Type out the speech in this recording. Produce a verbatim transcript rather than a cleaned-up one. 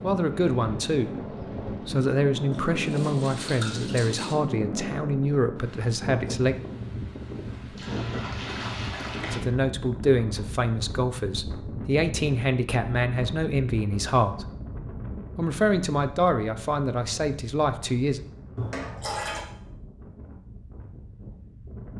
Rather a good one too, so that there is an impression among my friends that there is hardly a town in Europe that has had its leg to the notable doings of famous golfers. The eighteen handicap man has no envy in his heart. On referring to my diary, I find that I saved his life two years ago.